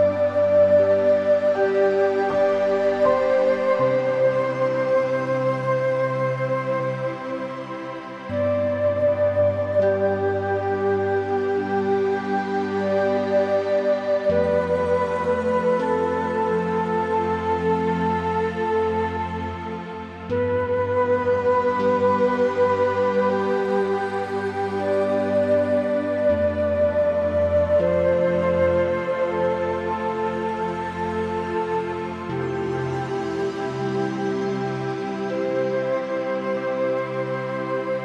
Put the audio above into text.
(no speech)